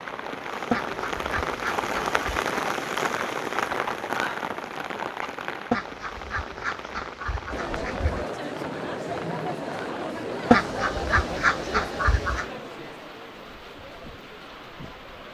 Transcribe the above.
(no speech)